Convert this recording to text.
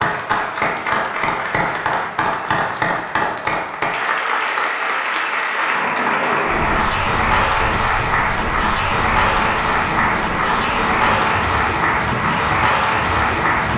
(no speech)